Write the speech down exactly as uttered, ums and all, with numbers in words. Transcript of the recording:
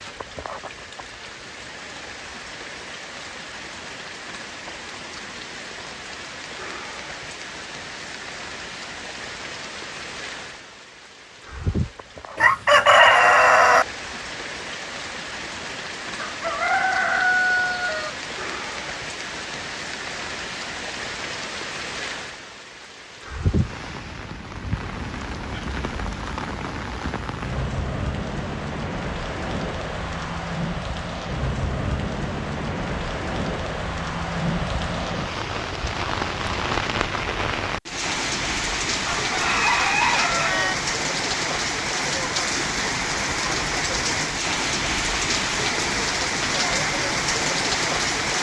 (no speech)